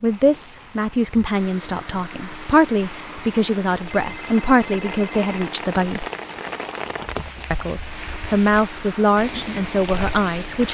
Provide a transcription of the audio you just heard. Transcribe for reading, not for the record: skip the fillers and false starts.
With this, Matthew's companion stopped talking, partly because she was out of breath, and partly because they had reached the buggy. Her mouth was large, and so were her eyes, which